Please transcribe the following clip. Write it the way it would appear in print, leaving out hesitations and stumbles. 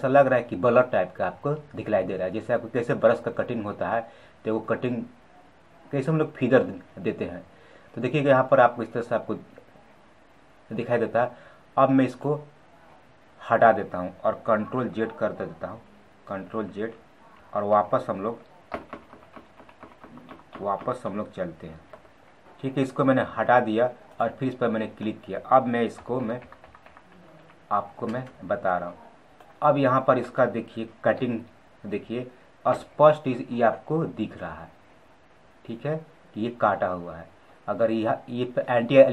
ऐसा लग रहा है कि ब्लर टाइप का आपको दिखलाई दे रहा है। जैसे आपको कैसे ब्रश का कटिंग होता है तो वो कटिंग कैसे हम लोग फीदर देते हैं, तो देखिएगा यहाँ पर आपको इस तरह से आपको दिखाई देता है। अब मैं इसको हटा देता हूँ और कंट्रोल जेड कर देता हूँ, कंट्रोल जेड, और वापस हम लोग चलते हैं। ठीक है, इसको मैंने हटा दिया और फिर इस पर मैंने क्लिक किया। अब मैं इसको आपको बता रहा हूँ। अब यहाँ पर इसका देखिए कटिंग देखिए स्पष्ट ये आपको दिख रहा है। ठीक है, ये काटा हुआ है। अगर ये एंटी